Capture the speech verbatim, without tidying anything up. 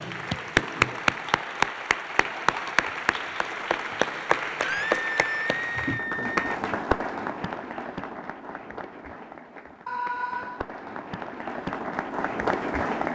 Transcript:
(no speech)